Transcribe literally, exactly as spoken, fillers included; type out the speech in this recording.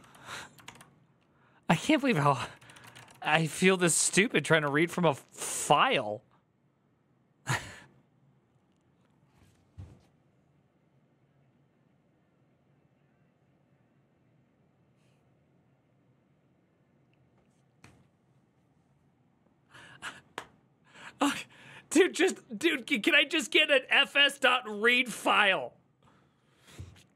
I can't believe how I feel this stupid trying to read from a file. Oh, dude, just dude, can I just get an F S dot read file?